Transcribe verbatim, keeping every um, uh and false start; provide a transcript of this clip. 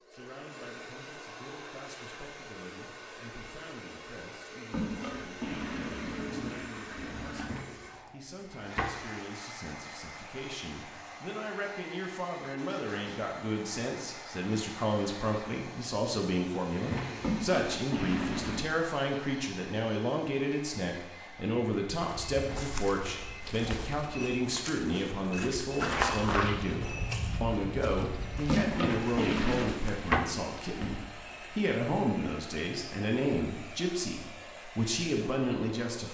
Surrounded by the comforts of middle-class respectability and profoundly impressed, even though he sometimes experienced a sense of suffocation. "Then I reckon your father and mother ain't got good sense," said Mister Collins promptly, this also being formula. Such, in brief, was the terrifying creature that now elongated its neck, and over the top step of the porch bent a calculating scrutiny upon the wistful, slumbering Duke. Long ago, he had been a roly poly pepper and salt kitten. He had a home in those days, and a name, Gypsy, which he abundantly justified.